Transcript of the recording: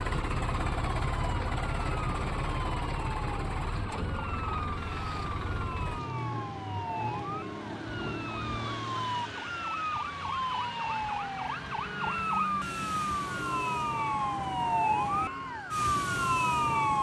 (no speech)